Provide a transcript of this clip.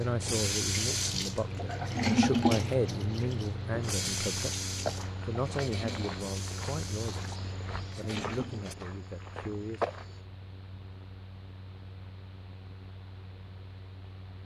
When I saw that it was mixed in the bucket, I shook my head in mingled anger and perplexity, for not only had he advanced quite noiselessly, but he was looking at me with that curious